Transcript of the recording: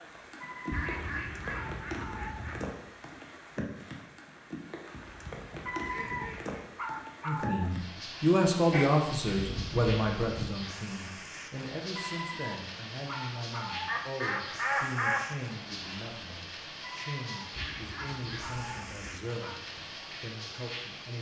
Unclean. You ask all the officers whether my breath is unclean. And ever since then, I haven't in my mind, oh, being ashamed is nothing. Shame is only the punishment I deserve. Can help me.